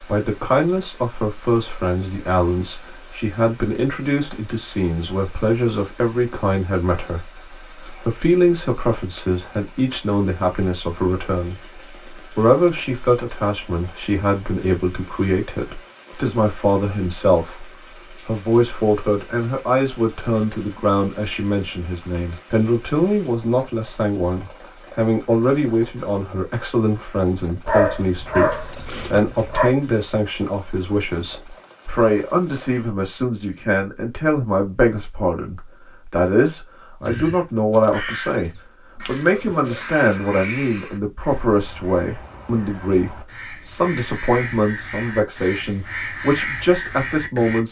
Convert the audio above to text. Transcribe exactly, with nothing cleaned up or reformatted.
By the kindness of her first friends, the Allens, she had been introduced into scenes where pleasures of every kind had met her. Her feelings, her preferences, had each known the happiness of a return. Wherever she felt attachment, she had been able to create it. "It is my father himself." Her voice faltered, and her eyes were turned to the ground as she mentioned his name. Pendle Tilney was not less sanguine, having already waited on her excellent friends in Pulteney Street, and obtained their sanction of his wishes. "Pray undeceive him as soon as you can, and tell him I beg his pardon. That is, I do not know what I ought to say, but make him understand what I mean in the properest way. In degree, some disappointment, some vexation, which just at this moment